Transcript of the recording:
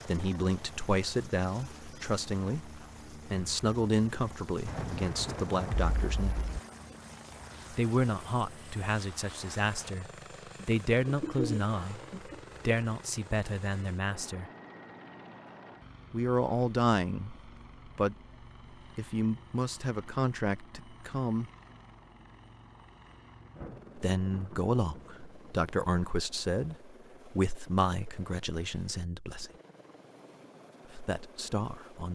Then he blinked twice at Val, trustingly, and snuggled in comfortably against the Black Doctor's neck. They were not hot to hazard such disaster. They dared not close an eye, dare not see better than their master. We are all dying, but if you must have a contract to come... Then go along, Dr. Arnquist said, with my congratulations and blessing. That star on